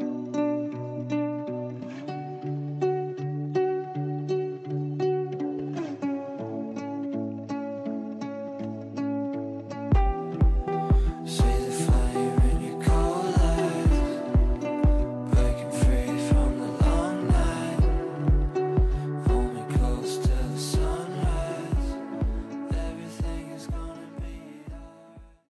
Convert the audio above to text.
(no speech)